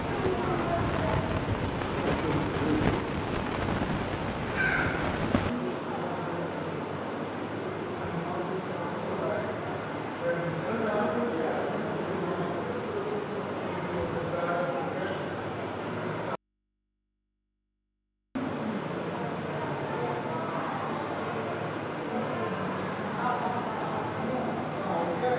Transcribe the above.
(no speech)